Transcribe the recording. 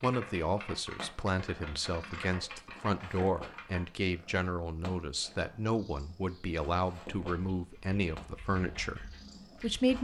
One of the officers planted himself against the front door and gave general notice that no one would be allowed to remove any of the furniture. Which made